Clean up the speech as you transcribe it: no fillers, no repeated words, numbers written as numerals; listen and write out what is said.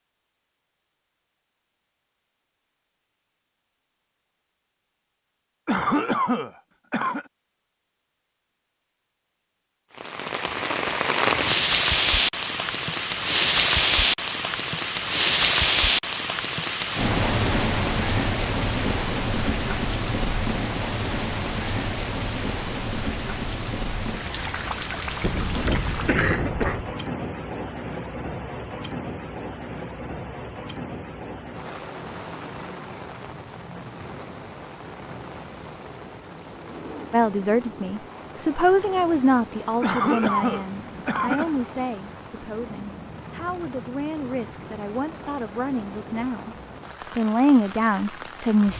Well deserted me. Supposing I was not the altered woman I am, I only say, supposing, how would the grand risk that I once thought of running look now? Then laying it down, taking a